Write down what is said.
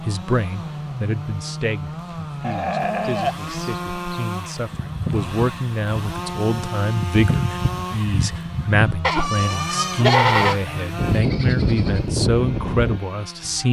His brain, that had been stagnant, confused, physically sick with pain and suffering, was working now with its old-time vigor and ease, mapping, planning, scheming the way ahead, nightmare events so incredible as to seem